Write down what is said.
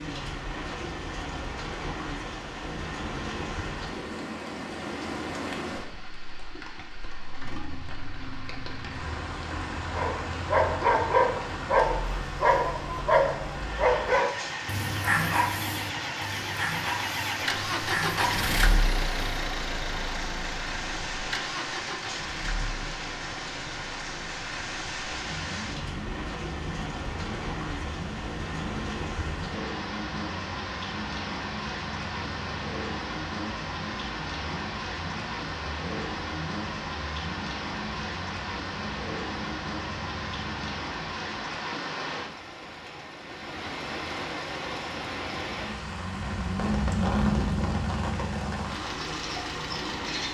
(no speech)